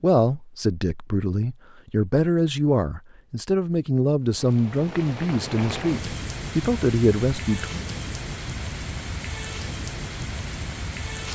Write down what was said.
"Well," said Dick, brutally, "you're better as you are, instead of making love to some drunken beast in the street." He felt that he had rescued